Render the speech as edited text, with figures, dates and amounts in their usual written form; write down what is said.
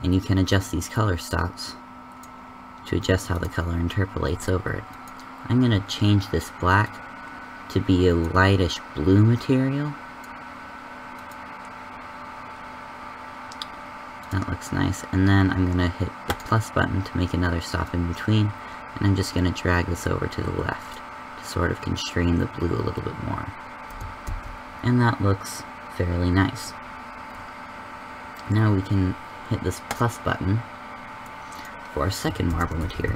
And you can adjust these color stops to adjust how the color interpolates over it. I'm going to change this black to be a lightish blue material. That looks nice. And then I'm going to hit the plus button to make another stop in between. And I'm just going to drag this over to the left to sort of constrain the blue a little bit more. And that looks fairly nice. Now we can hit this plus button for a second marble material.